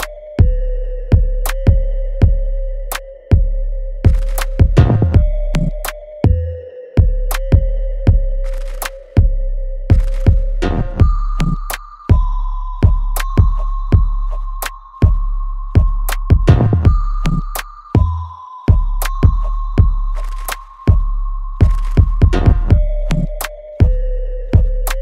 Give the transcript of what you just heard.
(no speech)